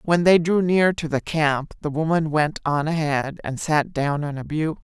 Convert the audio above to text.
When they drew near to the camp, the woman went on ahead and sat down on a butte.